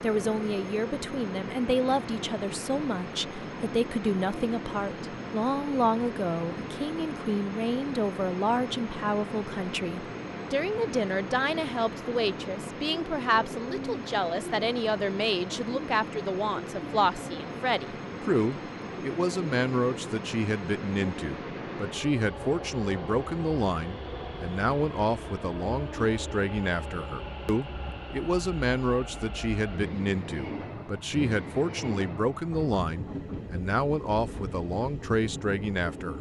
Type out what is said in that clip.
There was only a year between them, and they loved each other so much that they could do nothing apart. Long, long ago, a king and queen reigned over a large and powerful country. During the dinner, Dinah helped the waitress, being perhaps a little jealous that any other maid should look after the wants of Flossie and Freddie. True, it was a manroach that she had bitten into, but she had fortunately broken the line and now went off with a long trace dragging after her. True, it was a manroach that she had bitten into, but she had fortunately broken the line and now went off with a long trace dragging after her.